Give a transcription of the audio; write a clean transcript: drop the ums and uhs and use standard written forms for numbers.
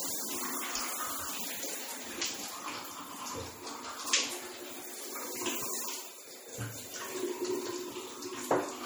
(no speech)